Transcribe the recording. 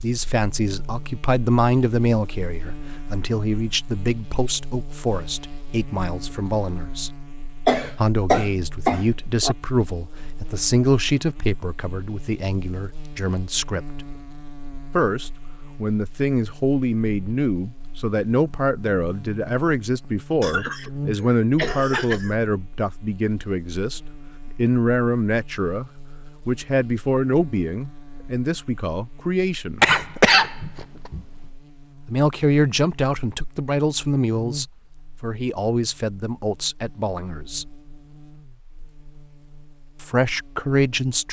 These fancies occupied the mind of the mail carrier until he reached the big post oak forest 8 miles from Moliners. Hondo gazed with mute disapproval at the single sheet of paper covered with the angular German script. First, when the thing is wholly made new, so that no part thereof did ever exist before, is when a new particle of matter doth begin to exist, in rerum natura, which had before no being, and this we call creation. The mail carrier jumped out and took the bridles from the mules, for he always fed them oats at Bollingers. Fresh courage and strength